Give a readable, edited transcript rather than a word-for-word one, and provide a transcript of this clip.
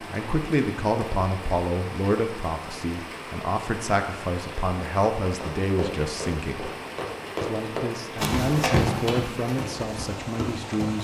And quickly they called upon Apollo, Lord of Prophecy, and offered sacrifice upon the health as the day was just sinking. Like this, and none sends forth from itself such mighty streams